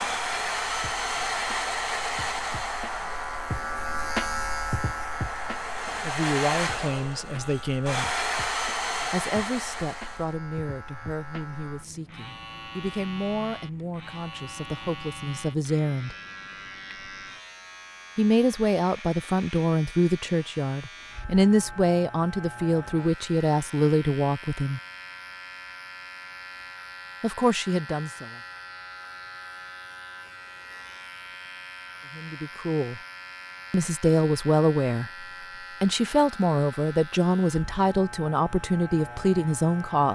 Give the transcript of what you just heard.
of the Uriah claims as they came in. As every step brought him nearer to her whom he was seeking, he became more and more conscious of the hopelessness of his errand. He made his way out by the front door and through the churchyard, and in this way onto the field through which he had asked Lily to walk with him. Of course she had done so. For him to be cruel, Mrs. Dale was well aware, and she felt, moreover, that John was entitled to an opportunity of pleading his own cause.